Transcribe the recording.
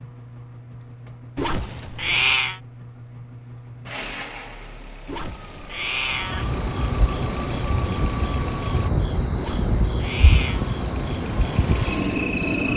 (no speech)